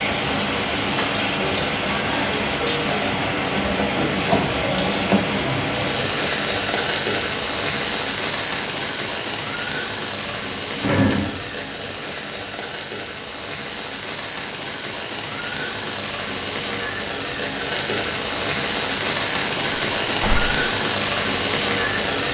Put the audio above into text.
(no speech)